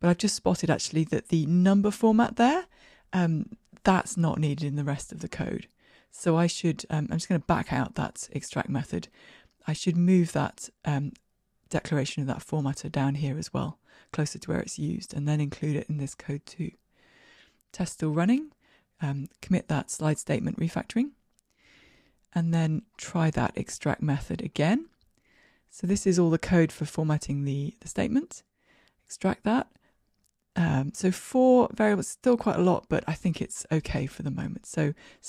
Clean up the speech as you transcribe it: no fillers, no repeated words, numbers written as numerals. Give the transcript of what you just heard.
but I've just spotted actually that the number format there, that's not needed in the rest of the code. So I should, I'm just going to back out that extract method. I should move that declaration of that formatter down here as well, closer to where it's used, and then include it in this code too. Test still running, commit that slide statement refactoring, and then try that extract method again. So this is all the code for formatting the statement. Extract that. So 4 variables, still quite a lot, but I think it's okay for the moment. So